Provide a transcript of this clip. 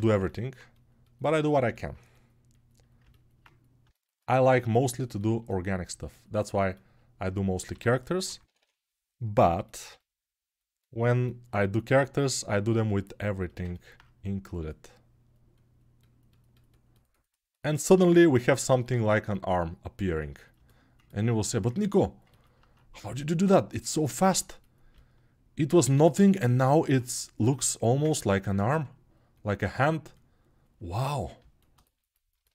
do everything, but I do what I can. I like mostly to do organic stuff. That's why I do mostly characters. But when I do characters, I do them with everything included. And suddenly we have something like an arm appearing. And you will say, but Nico, how did you do that? It's so fast. It was nothing and now it looks almost like an arm, like a hand. Wow.